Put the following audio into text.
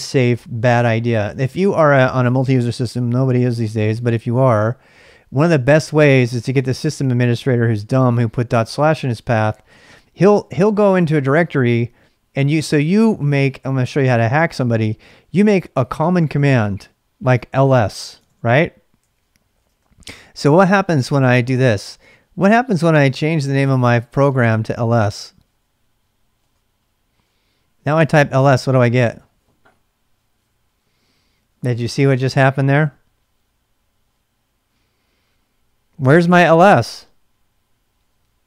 safe, bad idea. If you are on a multi-user system, nobody is these days, but if you are, one of the best ways is to get the system administrator who's dumb, who put // in his path. He'll go into a directory, and you make, I'm going to show you how to hack somebody. You make a common command like ls, right? So what happens when I do this? What happens when I change the name of my program to ls? Now I type ls, what do I get? Did you see what just happened there? Where's my ls?